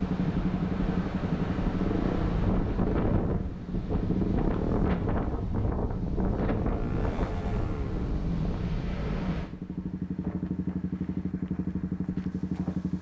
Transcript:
(no speech)